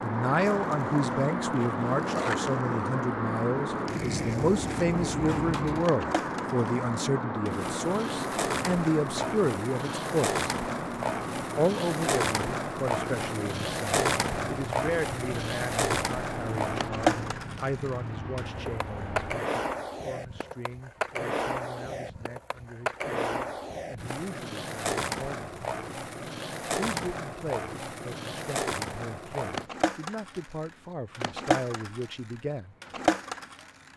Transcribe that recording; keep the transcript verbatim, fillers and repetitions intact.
The Nile, on whose banks we have marched for so many hundred miles, is the most famous river in the world for the uncertainty of its source and the obscurity of its course. All over Italy, but especially in the south, it is rare to meet a man who does not carry an arm either on his watch chain or his belt, or on a string, or a chain around his neck under his clothes, and he usually carries a ball. These written plays, though constructed in very play, did not depart far from the style with which he began.